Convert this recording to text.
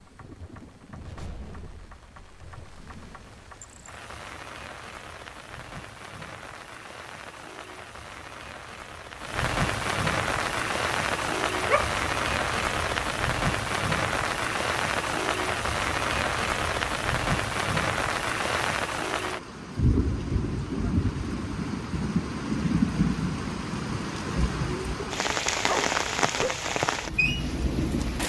(no speech)